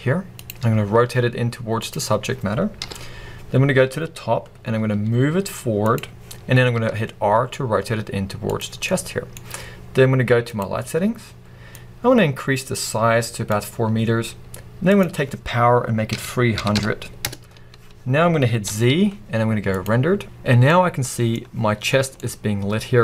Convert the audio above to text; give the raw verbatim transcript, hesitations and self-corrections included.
here. I'm going to rotate it in towards the subject matter. Then I'm going to go to the top and I'm going to move it forward, and then I'm going to hit R to rotate it in towards the chest here. Then I'm going to go to my light settings. I want to increase the size to about four meters. And then I'm going to take the power and make it three hundred. Now I'm going to hit Z and I'm going to go rendered. And now I can see my chest is being lit here